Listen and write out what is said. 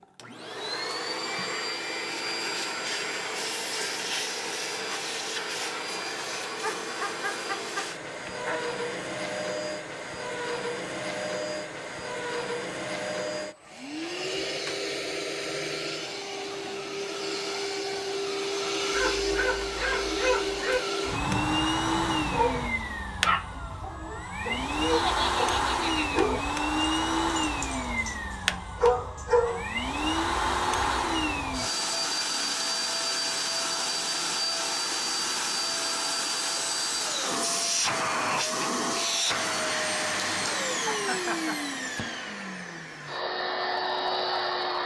(no speech)